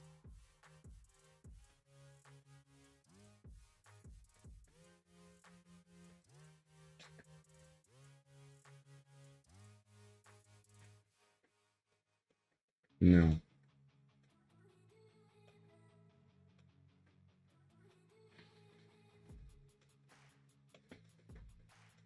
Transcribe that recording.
No.